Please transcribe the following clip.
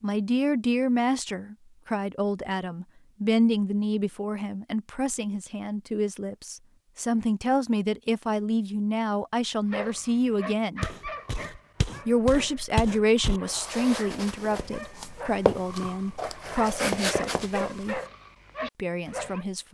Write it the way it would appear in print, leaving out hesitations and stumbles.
"My dear, dear master," cried old Adam, bending the knee before him and pressing his hand to his lips. "Something tells me that if I leave you now, I shall never see you again." "Your worship's adoration was strangely interrupted," cried the old man, crossing himself devoutly, experienced from his